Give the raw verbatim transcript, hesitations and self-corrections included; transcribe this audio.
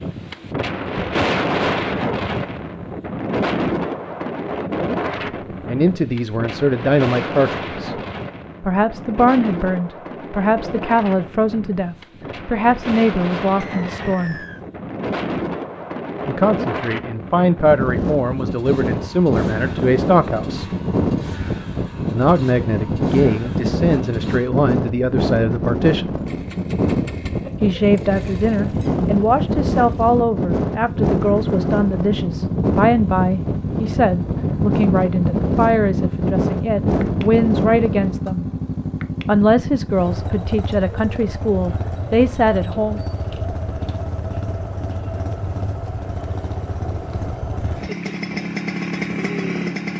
And into these were inserted dynamite cartridges. Perhaps the barn had burned. Perhaps the cattle had frozen to death. Perhaps a neighbor was lost in the storm. The concentrate in fine powdery form was delivered in similar manner to a stockhouse. The non-magnetic gang descends in a straight line to the other side of the partition. He shaved after dinner and washed himself all over after the girls was done the dishes. By and by, he said, looking right into the fire as if addressing it, winds right against them. Unless his girls could teach at a country school, they sat at home.